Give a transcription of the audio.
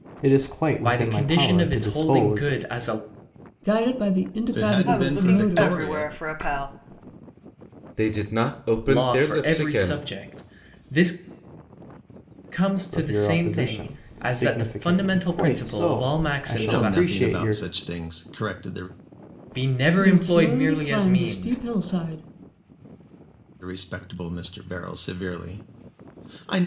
It is quite by the condition of its holding good as a... Guided by the indefatigable motive everywhere for a pal. They did not open law their for lips every again. Subject. This comes to the same thing as that the fundamental principle of all maxims about nothing about such things. Corrected their... Be never employed merely as means. Steep hillside. Respectable Mr. Barrow severely.